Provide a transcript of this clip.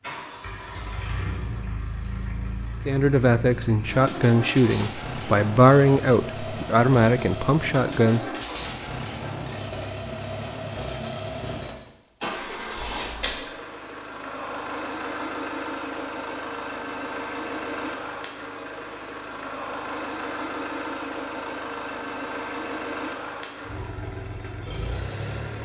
Standard of ethics in shotgun shooting by barring out the automatic and pump shotguns.